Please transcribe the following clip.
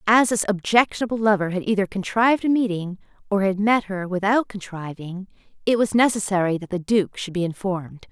as this objectionable lover had either contrived a meeting or had met her without contriving, it was necessary that the Duke should be informed.